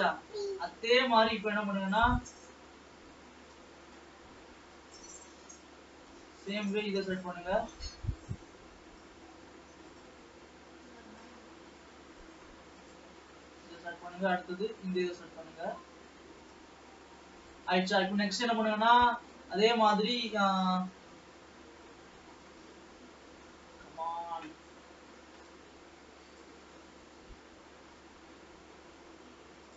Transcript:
அதே மாதிரி இப்போ என்ன பண்ணுங்கன்னா சேம் வே இதை செட் பண்ணுங்க. அடுத்தது இந்த இதை செட் பண்ணுங்க. ஆயிடுச்சா? இப்போ நெக்ஸ்ட் என்ன பண்ணுங்கன்னா அதே மாதிரி